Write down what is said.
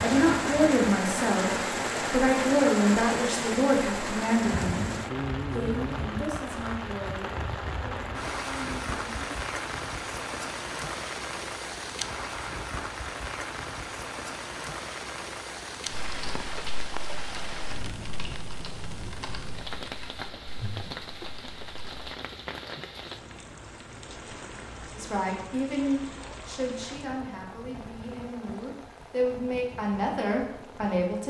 I do not glory of myself, but I glory in that which the Lord hath commanded me. This is my glory. Right. Even should she unhappily be in the mood, they would make another unable to